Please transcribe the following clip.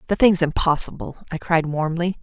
The thing's impossible, I cried warmly.